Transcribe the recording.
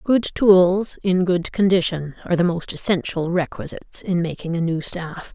Good tools in good condition are the most essential requisites in making a new staff.